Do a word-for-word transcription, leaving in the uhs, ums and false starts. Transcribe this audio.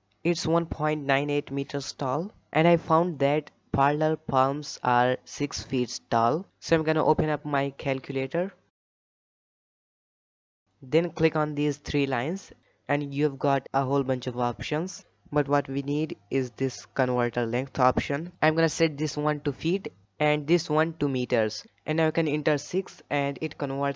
It's one point nine eight meters tall, and I found that parallel palms are six feet tall. So I'm gonna open up my calculator, then click on these three lines, and you've got a whole bunch of options. But what we need is this converter length option. I'm gonna set this one to feet and this one to meters, and now I can enter six and it converts